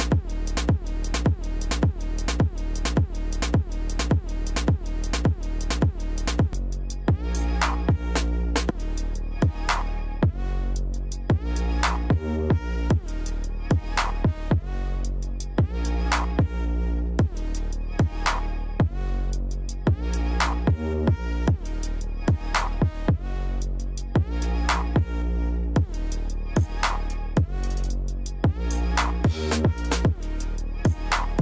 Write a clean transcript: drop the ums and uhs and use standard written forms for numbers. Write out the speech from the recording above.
(no speech)